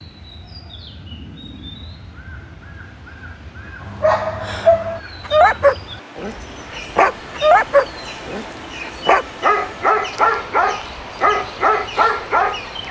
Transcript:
(no speech)